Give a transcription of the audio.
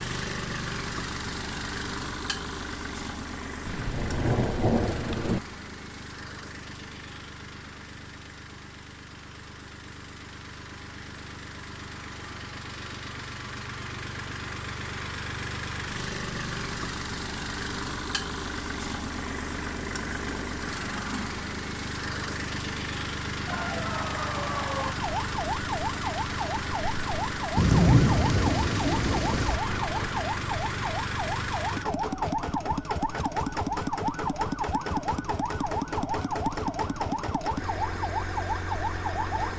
(no speech)